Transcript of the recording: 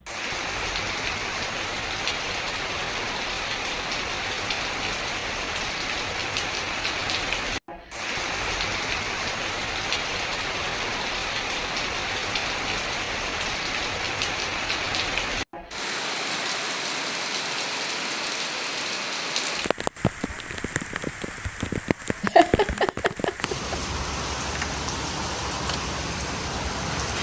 (no speech)